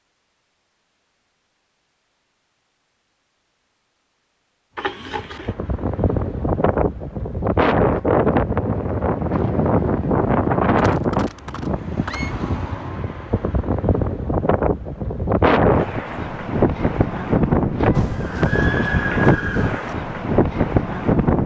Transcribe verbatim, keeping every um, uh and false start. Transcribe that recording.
(no speech)